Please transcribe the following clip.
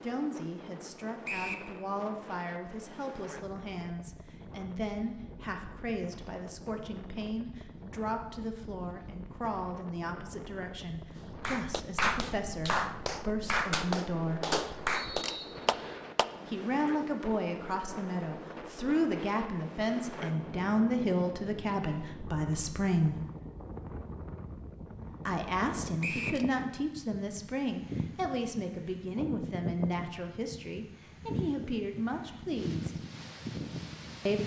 Jonesy had struck out at the wall of fire with his helpless little hands, and then, half crazed by the scorching pain, dropped to the floor and crawled in the opposite direction, just as the professor burst open the door. He ran like a boy across the meadow, through the gap in the fence, and down the hill to the cabin by the spring. I asked him if he could not teach them this spring, at least make a beginning with them in natural history, and he appeared much pleased.